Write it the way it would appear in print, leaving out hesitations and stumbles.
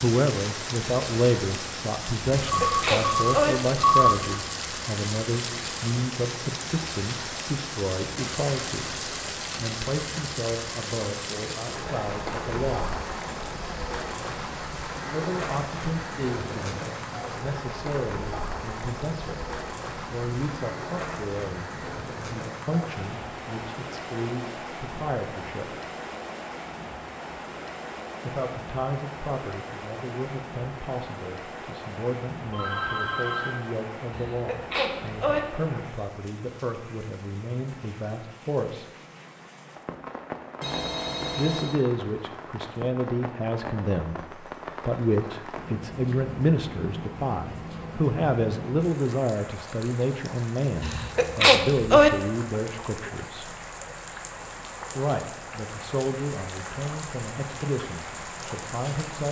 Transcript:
Whoever, without labor, sought possession, by force or by strategy, of another means of subsistence, destroyed equality, and placed himself above or outside of the law. Whether the occupant is, then, necessarily a possessor, or use a posteriori, is a function which excludes proprietorship. Without the ties of property it never would have been possible to subordinate men to the wholesome yoke of the law, and without permanent property the earth would have remained a vast forest. This it is which Christianity has condemned, but which its ignorant ministers defy, who have as little desire to study nature and man as ability to read their scriptures. Right, that the soldier on returning from an expedition should find himself